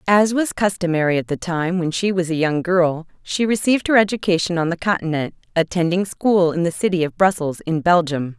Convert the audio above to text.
As was customary at the time when she was a young girl, she received her education on the continent, attending school in the city of Brussels in Belgium.